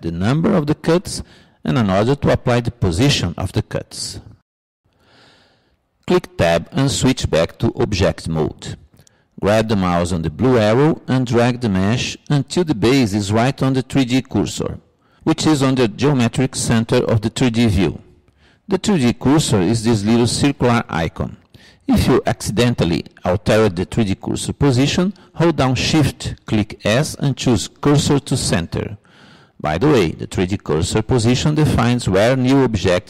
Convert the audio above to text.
the number of the cuts and another to apply the position of the cuts. Click Tab and switch back to Object Mode. Grab the mouse on the blue arrow and drag the mesh until the base is right on the 3D cursor, which is on the geometric center of the 3D view. The 3D cursor is this little circular icon. If you accidentally alter the 3D cursor position, hold down Shift, click S and choose Cursor to Center. By the way, the 3D cursor position defines where new objects